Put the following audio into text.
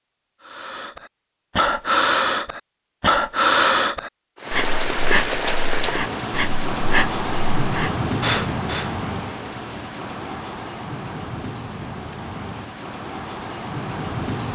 (no speech)